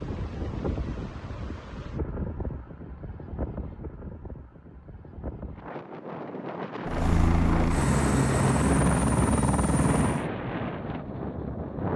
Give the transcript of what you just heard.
(no speech)